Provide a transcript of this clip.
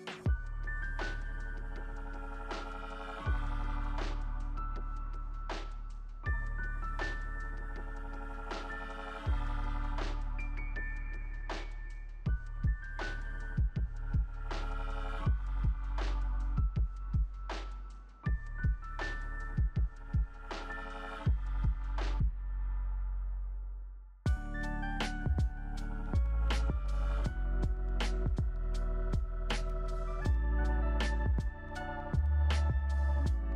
(no speech)